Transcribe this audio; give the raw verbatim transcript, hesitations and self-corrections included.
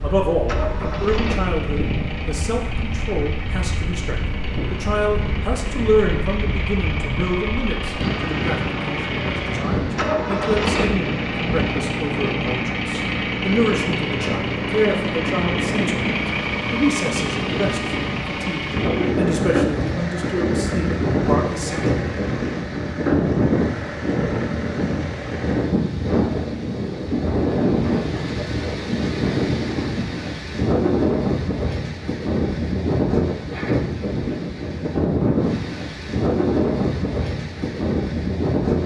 Above all, at early childhood, the self-control has to be strengthened. The child has to learn from the beginning to build limits to the gratification of his desires and to abstain from reckless overindulgence. The nourishment of the child, the care for the child's sensory, the recesses of the rest from fatigue, and especially the undisturbed sleep are essential.